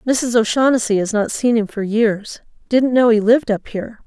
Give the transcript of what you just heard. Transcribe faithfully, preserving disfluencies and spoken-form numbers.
Missus O'Shaughnessy has not seen him for years. Didn't know he lived up here.